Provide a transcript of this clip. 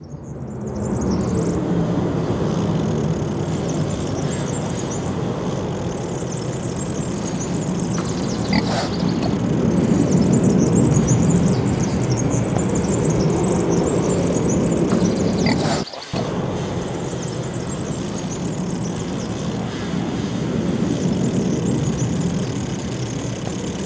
(no speech)